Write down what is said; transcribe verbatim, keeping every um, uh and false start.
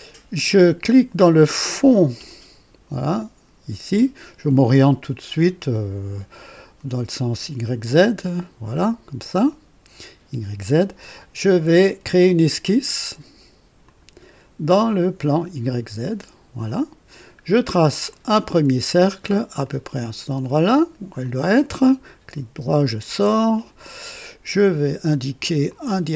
Je clique dans le fond, voilà, ici. Je m'oriente tout de suite euh, dans le sens Y Z, voilà, comme ça. Y Z. Je vais créer une esquisse dans le plan Y Z, voilà. Je trace un premier cercle, à peu près à cet endroit-là, où elle doit être. Clic droit, je sors. Je vais indiquer un diamètre.